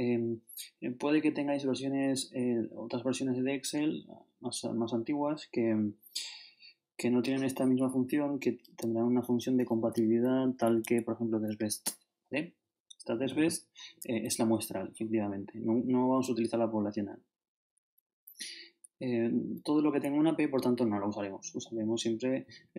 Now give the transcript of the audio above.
Puede que tengáis otras versiones de Excel más antiguas que no tienen esta misma función, que tendrán una función de compatibilidad tal que, por ejemplo, DESBEST. Esta DESBEST es la muestral, efectivamente. No vamos a utilizar la poblacional. Todo lo que tenga una P, por tanto, no la usaremos. Usaremos siempre